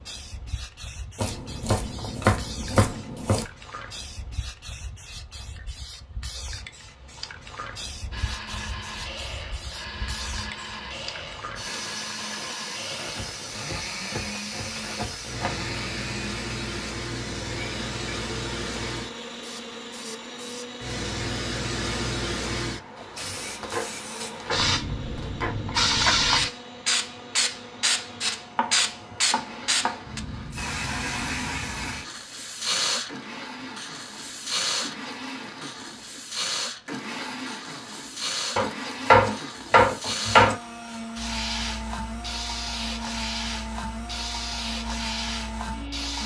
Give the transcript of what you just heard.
(no speech)